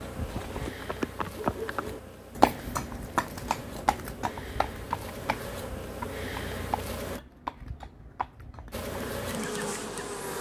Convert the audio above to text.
(no speech)